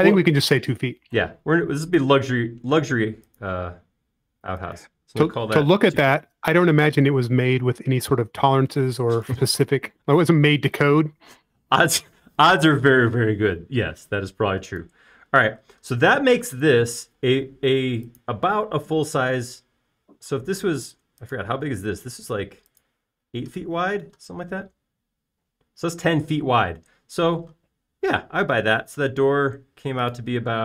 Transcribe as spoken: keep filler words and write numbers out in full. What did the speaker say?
I think well, we can just say two feet. Yeah, we're this would be luxury luxury uh, outhouse. So, so, to look at that, I don't imagine it was made with any sort of tolerances or specific. It wasn't made to code. Odds odds are very very good. Yes, that is probably true. All right, so that makes this a a about a full size. So if this was, I forgot how big is this? This is like eight feet wide, something like that. So it's ten feet wide. So yeah, I buy that. So that door came out to be about